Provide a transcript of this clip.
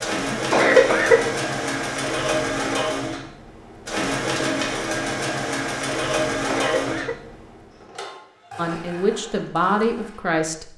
In which the body of Christ